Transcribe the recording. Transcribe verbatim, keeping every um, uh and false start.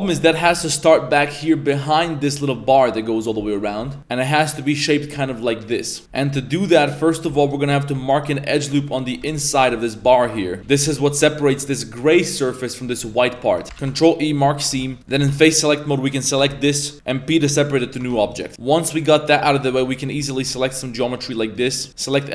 is that has to start back here behind this little bar that goes all the way around, and it has to be shaped kind of like this. And to do that, first of all, we're gonna have to mark an edge loop on the inside of this bar here. This is what separates this gray surface from this white part. Control E, mark seam. Then in face select mode, we can select this and P to separate it to new object. Once we got that out of the way, we can easily select some geometry like this. Select